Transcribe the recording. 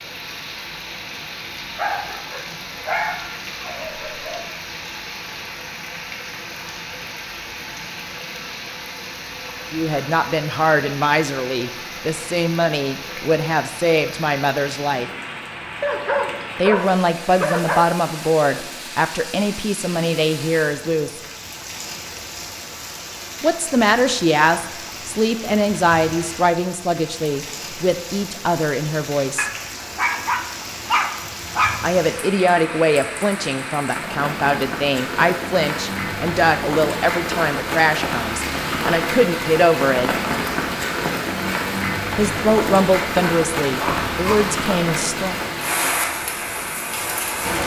If you had not been hard and miserly, this same money would have saved my mother's life. They run like bugs on the bottom of a board after any piece of money they hear is loose. "What's the matter?" she asked, sleep and anxiety striving sluggishly with each other in her voice. I have an idiotic way of flinching from that confounded thing. I flinch and duck a little every time the crash comes, and I couldn't get over it. His throat rumbled thunderously. The words came as